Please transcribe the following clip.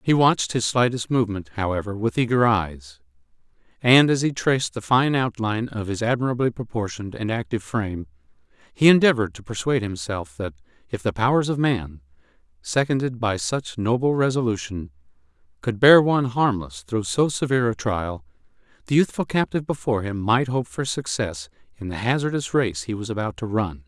He watched his slightest movement, however, with eager eyes, and as he traced the fine outline of his admirably proportioned and active frame, he endeavored to persuade himself that if the powers of man, seconded by such noble resolution, could bear one harmless through so severe a trial, the youthful captive before him might hope for success in the hazardous race he was about to run.